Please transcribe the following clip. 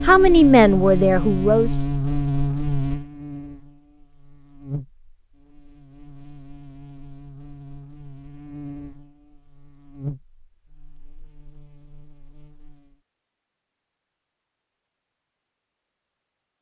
How many men were there who rose?